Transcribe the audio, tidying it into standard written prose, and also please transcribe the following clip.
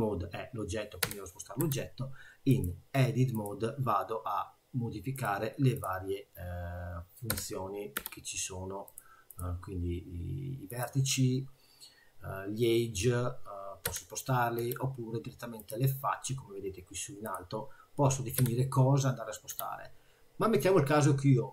mode è l'oggetto, quindi devo spostare l'oggetto. In edit mode vado a modificare le varie funzioni che ci sono, quindi i vertici, gli edge, posso spostarli, oppure direttamente le facce, come vedete qui su in alto posso definire cosa andare a spostare. Ma mettiamo il caso che io